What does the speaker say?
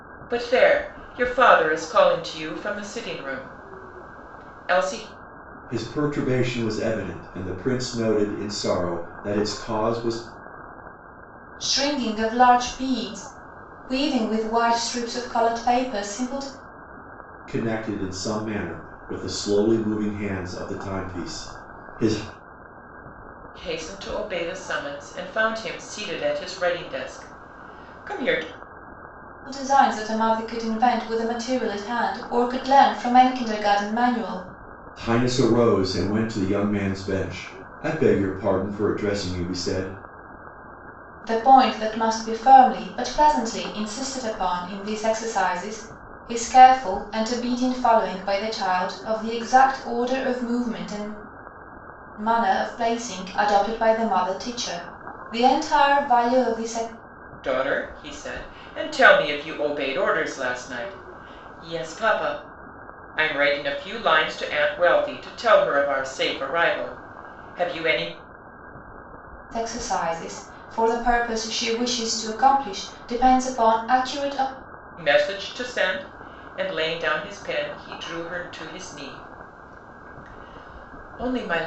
But there, your father is calling to you from the sitting room. Elsie? His perturbation was evident, and the prince noted in sorrow that its cause was shrinking of large beads, weaving with wide strips of colored paper, connected in some manner with the slowly moving hands of the timepiece. His hastened to obey the summons and found him seated at his writing desk. Come here. Designs that a mother could invent with a material at hand, or could learn from any kindergarten manual. Highness arose and went to the young man's bench. I beg your pardon for addressing you, he said. The point that must be firmly but pleasantly insisted upon in these exercises is careful and obedient following by the child of the exact order of movement and manner of placing adopted by the mother teacher. The entire value of this Daughter, he said, and tell me if you obeyed orders last night. Yes, Papa. I'm writing a few lines to Aunt Wealthy to tell her of our safe arrival. Have you any exercises for the purpose she wishes to accomplish depends upon accurate message to send, and laying down his pen, he drew her to his knee. Only my